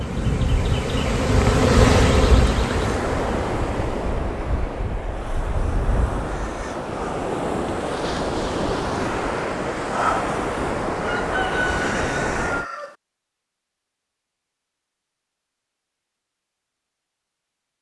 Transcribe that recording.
(no speech)